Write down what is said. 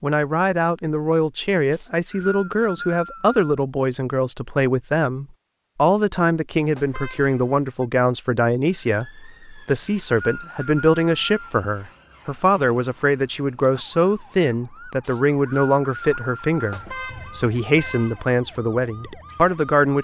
When I ride out in the royal chariot, I see little girls who have other little boys and girls to play with them. All the time the king had been procuring the wonderful gowns for Dionysia, the sea serpent had been building a ship for her. Her father was afraid that she would grow so thin that the ring would no longer fit her finger, so he hastened the plans for the wedding. Part of the garden which